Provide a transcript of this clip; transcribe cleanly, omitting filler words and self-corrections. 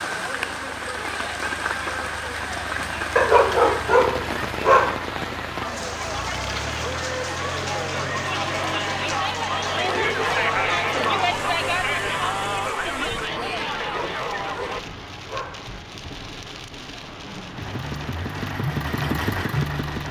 (no speech)